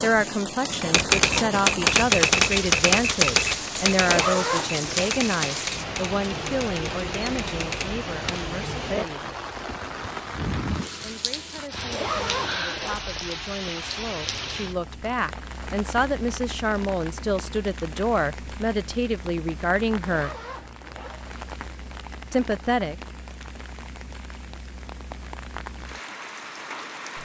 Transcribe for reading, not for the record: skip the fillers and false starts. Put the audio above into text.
There are complexions which set off each other to great advantage, and there are those which antagonize, the one killing or damaging its neighbor unmercifully. When Grace had ascended nearly to the top of the adjoining slope, she looked back, and saw that Mrs. Charmolles still stood at the door, meditatively regarding her. Sympathetic.